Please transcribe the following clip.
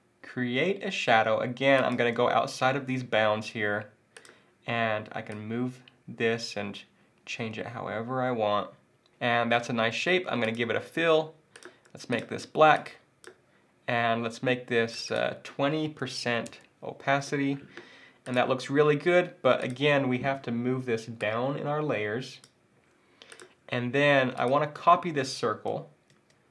create a shadow. Again, I'm going to go outside of these bounds here, and I can move this and change it however I want. And that's a nice shape. I'm going to give it a fill. Let's make this black, and let's make this 20% opacity, and that looks really good. But again, we have to move this down in our layers, and then I want to copy this circle,